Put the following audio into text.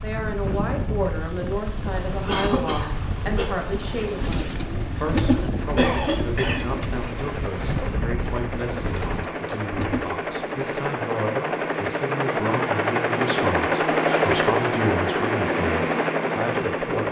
They are in a wide border on the north side of the high wall and partly shaded by it. First, trouble was it not found hillposts of the Great White Medicine between the rocks. This time, however, the signal brought a immediate response. Responded to was waiting for him, landed a port